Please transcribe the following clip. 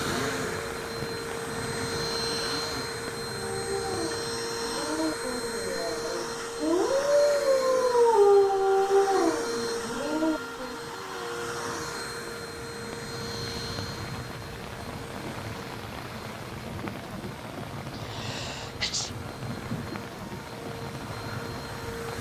(no speech)